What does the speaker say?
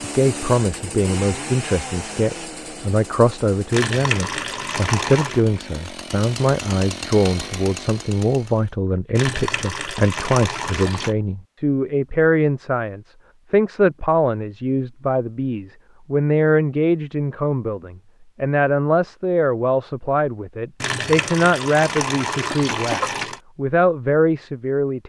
gave promise of being a most interesting sketch, and I crossed over to examine it, but instead of doing so, found my eyes drawn towards something more vital than any picture and twice as enchaining. To apiarian science, thinks that pollen is used by the bees when they are engaged in comb building, and that unless they are well supplied with it, they cannot rapidly secrete wax without very severely